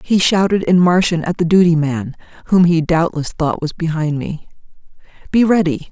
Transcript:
He shouted in Martian at the duty man, whom he doubtless thought was behind me. "Be ready.